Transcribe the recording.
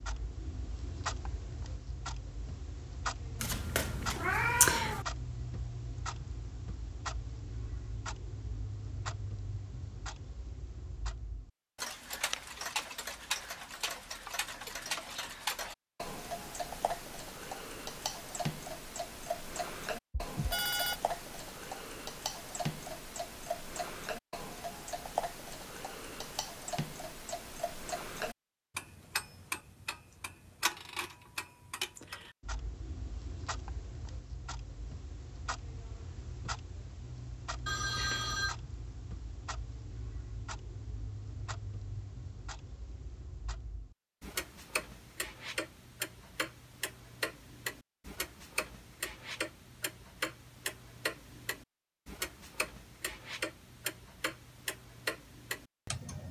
(no speech)